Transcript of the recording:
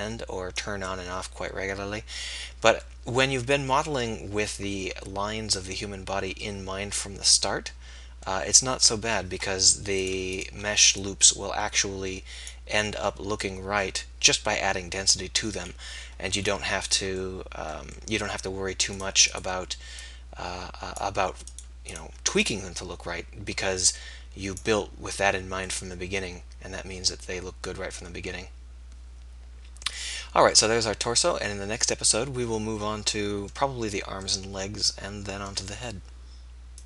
or turn on and off quite regularly. But when you've been modeling with the lines of the human body in mind from the start, it's not so bad, because the mesh loops will actually end up looking right just by adding density to them, and you don't have to worry too much about tweaking them to look right, because you built with that in mind from the beginning, and that means that they look good right from the beginning. Alright, so there's our torso, and in the next episode we will move on to probably the arms and legs, and then onto the head.